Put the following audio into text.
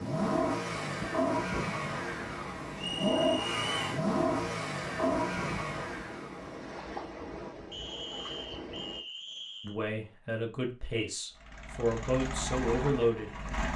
Way at a good pace for a boat so overloaded.